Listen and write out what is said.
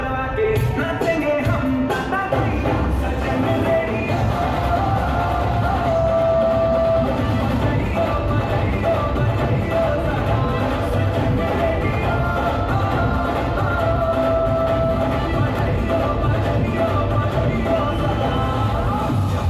(no speech)